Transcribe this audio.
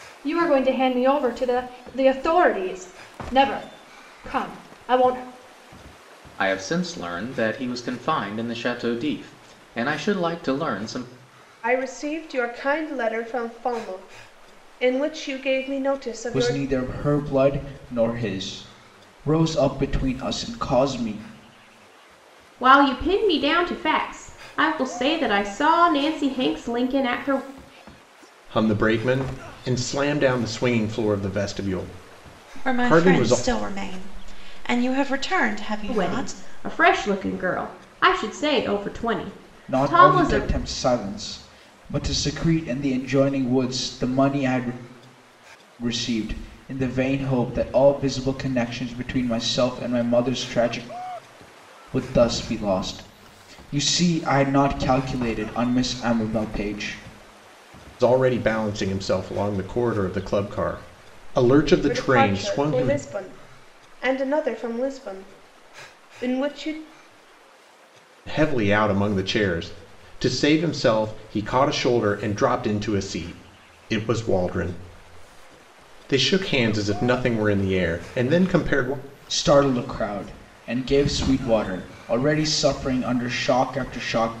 You are going to hand me over to the authorities. Never. Come, I won't... I have since learned that he was confined in the Chateau d'If, and I should like to learn some... I received your kind letter from Falmouth, in which you gave me notice of your... It was neither her blood nor his. Rose up between us and caused me. While you pin me down to facts, I will say that I saw Nancy Hanks Lincoln at her... hummed the brakeman, and slammed down the swinging floor of the vestibule. Where my friends still remain. And you have returned, have you not? A fresh-looking girl. I should say over 20. Not only to attempt silence, but to secrete in the adjoining woods the money I had received, in the vain hope that all visible connections between myself and my mother's tragic would thus be lost. You see, I had not calculated on Miss Amabel Page. He was already balancing himself along the corridor of the club car. A lurch of the train swung him... Lisbon, and another from Lisbon, in which you... heavily out among the chairs. To save himself, he caught a shoulder and dropped into a seat. It was Waldron. They shook hands as if nothing were in the air, and then compared... startled the crowd, and gave Sweetwater, already suffering under shock after shock,